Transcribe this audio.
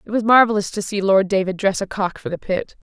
It was marvellous to see Lord David dress a cock for the pit.